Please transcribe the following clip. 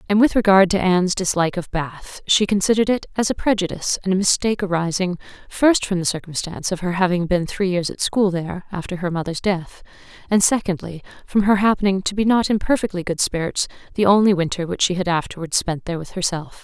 And with regard to Anne's dislike of Bath, she considered it as a prejudice and a mistake arising first from the circumstance of her having been 3 years at school there after her mother's death, and secondly, from her happening to be not in perfectly good spirits the only winter which she had afterwards spent there with herself.